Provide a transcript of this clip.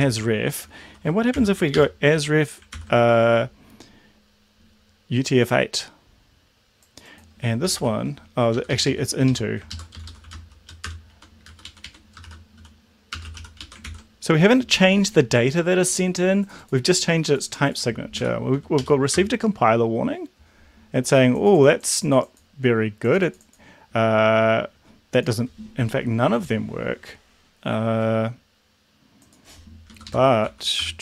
asref. And what happens if we go asref UTF-8? And this one, oh, actually it's into. So we haven't changed the data that is sent in, we've just changed its type signature. We've got received a compiler warning. It's saying, oh, that's not very good. That doesn't, in fact, none of them work. But